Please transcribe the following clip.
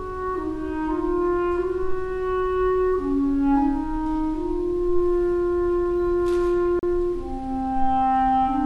(no speech)